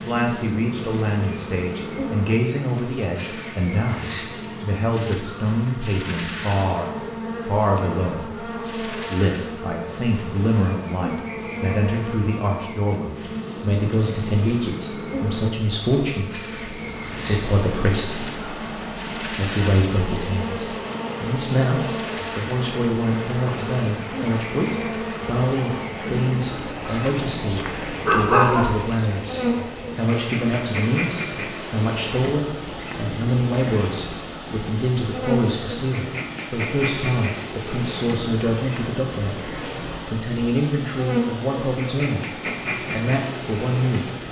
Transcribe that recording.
Last he reached a landing stage, and gazing over the edge and down, beheld the stone pavement far, far below, lit by a faint glimmer of light that entered through the arched doorway. "May the ghost defend Regis from such misfortune," replied the priest, as he raised both his hands. "And this now, the one story one turned up today, how much fruit, barley, beans, and lotus seed were rolled into the granaries, how much given out to the mills, how much stolen, and how many labourers were condemned to the quarries for stealing." For the first time the prince saw some gigantic document containing an inventory of one province only, and that for 1 year.